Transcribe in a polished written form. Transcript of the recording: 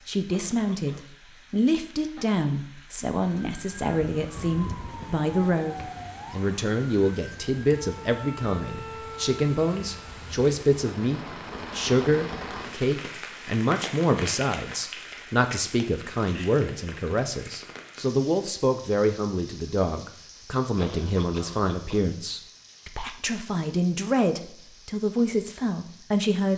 She dismounted, lifted down, so unnecessarily it seemed, by the rogue. In return you will get tidbits of every kind, chicken bones, choice bits of meat, sugar, cake, and much more besides, not to speak of kind words and caresses. So the wolf spoke very humbly to the dog, complimenting him on his fine appearance. Petrified in dread, till the voices fell, and she heard